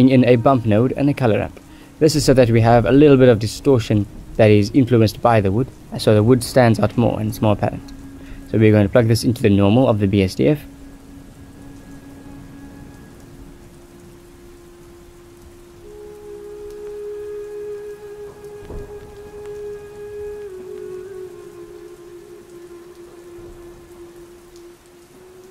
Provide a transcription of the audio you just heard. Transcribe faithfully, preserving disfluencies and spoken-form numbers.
in a bump node and a color ramp. This is so that we have a little bit of distortion that is influenced by the wood, so the wood stands out more in small patterns. So we're going to plug this into the normal of the B S D F.